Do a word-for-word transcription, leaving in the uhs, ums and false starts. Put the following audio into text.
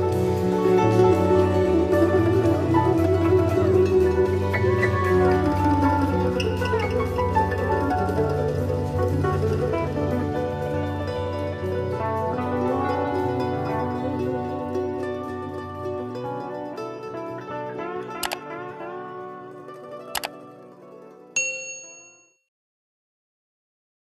(no speech)